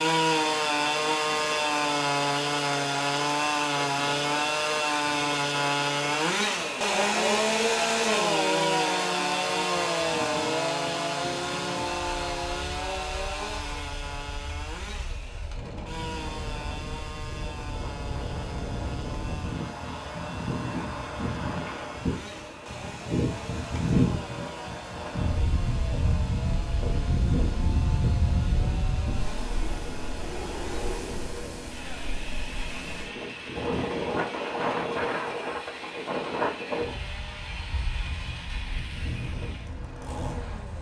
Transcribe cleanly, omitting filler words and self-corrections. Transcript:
(no speech)